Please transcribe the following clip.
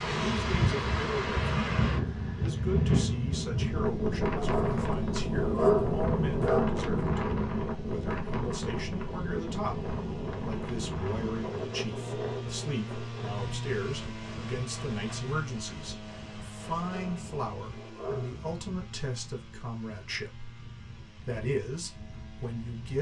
These days of heroism, it is good to see such hero worship as one finds here, for all men are deserving, whether in humble station or near the top, like this wiry old chief, asleep, now upstairs, against the night's emergencies. A fine flower, and the ultimate test of comradeship. That is, when you give